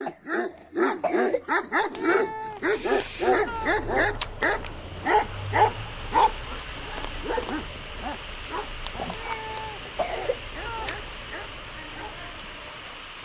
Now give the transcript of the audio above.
(no speech)